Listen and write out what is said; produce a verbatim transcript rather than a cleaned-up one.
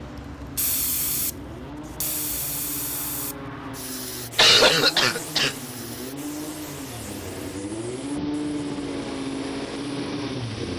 (no speech)